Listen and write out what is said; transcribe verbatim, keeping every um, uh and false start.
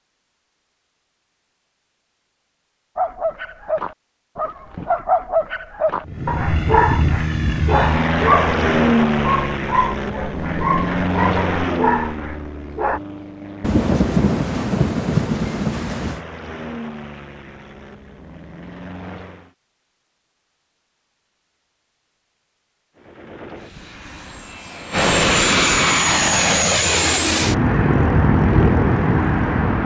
(no speech)